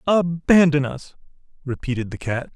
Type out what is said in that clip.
Abandon us," repeated the cat.